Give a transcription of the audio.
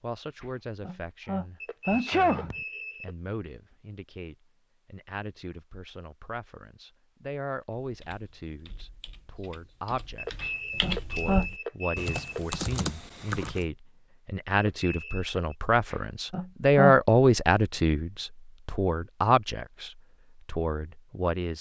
While such words as affection, concern, and motive indicate an attitude of personal preference, they are always attitudes toward objects, toward what is foreseen, indicate an attitude of personal preference. They are always attitudes toward objects, toward what is